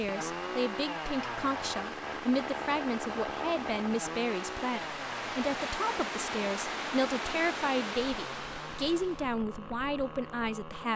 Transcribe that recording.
stairs lay a big pink conch shell amid the fragments of what had been Miss Barry's platter, and at the top of the stairs knelt a terrified Davy, gazing down with wide open eyes at the habit.